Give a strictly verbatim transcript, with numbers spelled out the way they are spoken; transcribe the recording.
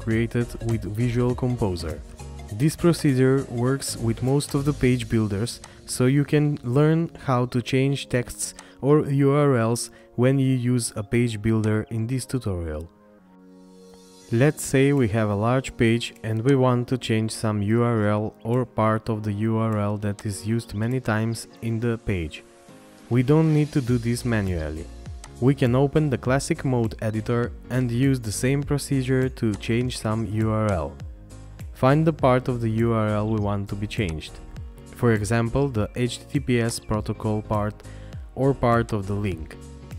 created with Visual Composer. This procedure works with most of the page builders, so you can learn how to change texts or U R Ls when you use a page builder in this tutorial. Let's say we have a large page and we want to change some U R L or part of the U R L that is used many times in the page. We don't need to do this manually. We can open the Classic Mode editor and use the same procedure to change some U R L. Find the part of the U R L we want to be changed. For example, the H T T P S protocol part or part of the link.